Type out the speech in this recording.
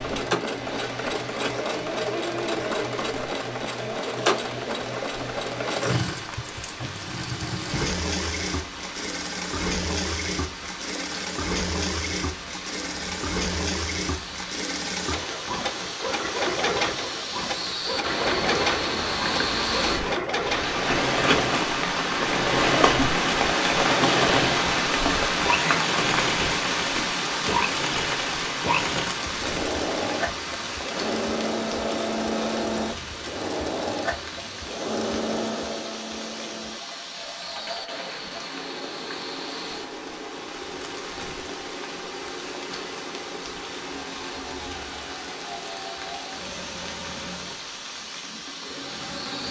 (no speech)